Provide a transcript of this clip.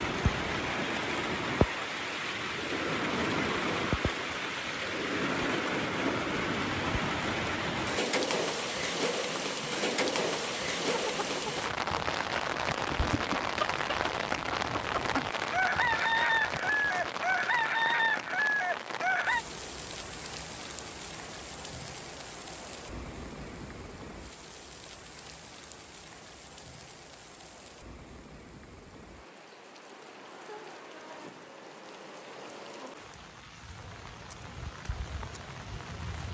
(no speech)